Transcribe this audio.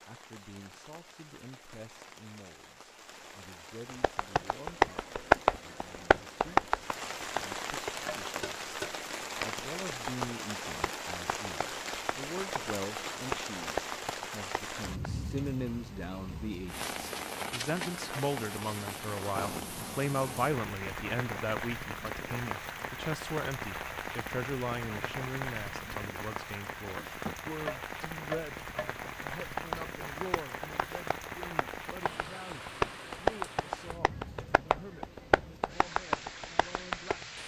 after being salted and pressed in molds. It is ready to be warmed up with soups and cooked dishes, as well as being eaten as is. The words Welsh and cheese have become synonyms down the ages. Resentment smoldered among them for a while, to flame out violently at the end of that week in Cartagena. The chests were empty, their treasure lying in a shimmering mass upon the blood-stained floor. The world too red. The head went up and roared, and the red flame flooded the valley. Knew it was Saul, the hermit, with tall hair, shadow and black,